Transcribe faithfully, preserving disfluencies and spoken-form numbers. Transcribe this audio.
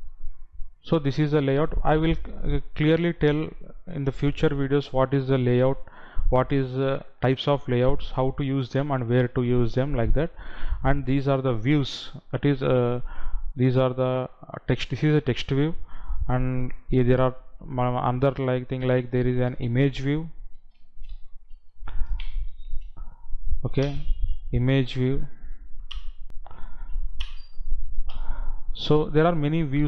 So this is the layout. I will uh, clearly tell in the future videos what is the layout, what is uh, types of layouts, how to use them and where to use them, like that. And these are the views, that is uh, these are the text. This is a text view, and yeah, there are another like thing like there is an image view. Okay, image view. So there are many views